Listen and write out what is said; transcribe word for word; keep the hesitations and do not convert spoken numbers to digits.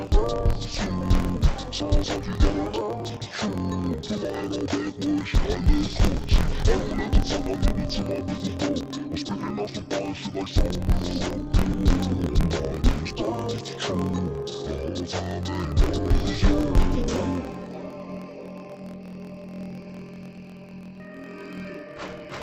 (no speech)